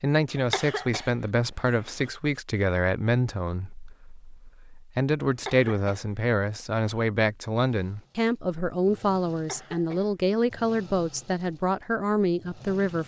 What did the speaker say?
In 1906 we spent the best part of 6 weeks together at Mentone, and Edward stayed with us in Paris on his way back to London. Camp of her own followers and the little gaily coloured boats that had brought her army up the river